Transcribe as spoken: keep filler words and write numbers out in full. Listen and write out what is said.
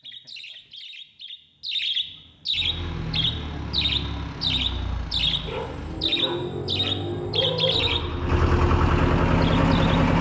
(no speech)